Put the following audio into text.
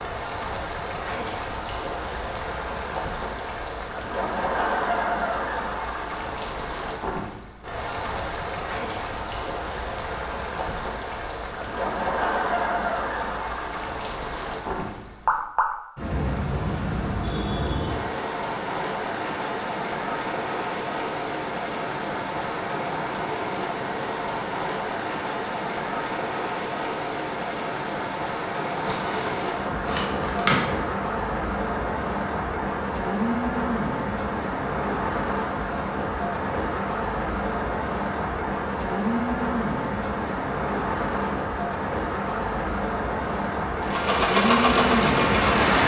(no speech)